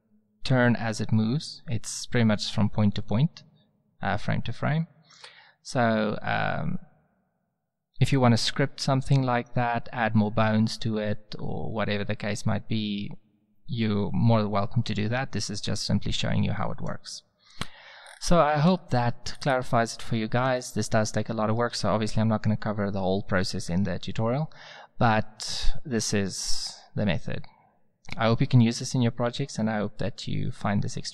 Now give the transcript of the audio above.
turn as it moves. It's pretty much from point to point, frame to frame. So if you want to script something like that, add more bones to it, or whatever the case might be, you're more than welcome to do that. This is just simply showing you how it works. So I hope that clarifies it for you guys. This does take a lot of work, so obviously I'm not going to cover the whole process in the tutorial, but this is the method. I hope you can use this in your projects, and I hope that you find this extremely